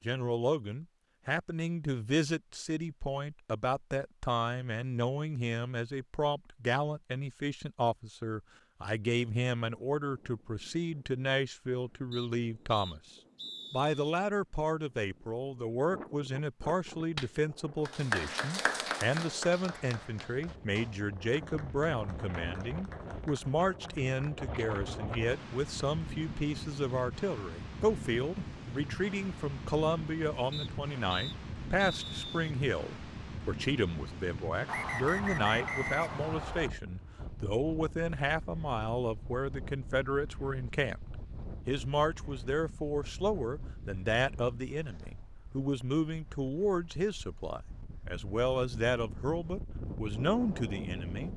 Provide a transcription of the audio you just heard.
General Logan, happening to visit City Point about that time and knowing him as a prompt, gallant, and efficient officer, I gave him an order to proceed to Nashville to relieve Thomas. By the latter part of April, the work was in a partially defensible condition, and the 7th Infantry, Major Jacob Brown commanding, was marched in to garrison it with some few pieces of artillery. Schofield, retreating from Columbia on the 29th, passed Spring Hill, where Cheatham was bivouacked, during the night without molestation, though within half a mile of where the Confederates were encamped. His march was therefore slower than that of the enemy, who was moving towards his supply, as well as that of Hurlbut was known to the enemy,